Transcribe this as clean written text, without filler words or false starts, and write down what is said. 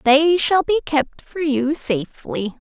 They shall be kept for you safely.